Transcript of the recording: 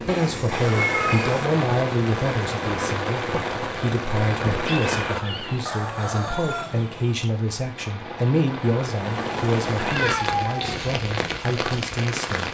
Fulfilled, he double mildly with others of the assembly. He deprived Matthias of the high priesthood, as in part an occasion of this action, and made Eleazar, who was Matthias's wife's brother, high priest in his stead.